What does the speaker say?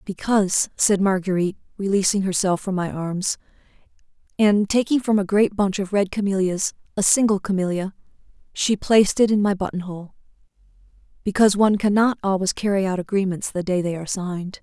"Because," said Marguerite, releasing herself from my arms, and taking from a great bunch of red camellias a single camellia, she placed it in my buttonhole. "Because one cannot always carry out agreements the day they are signed."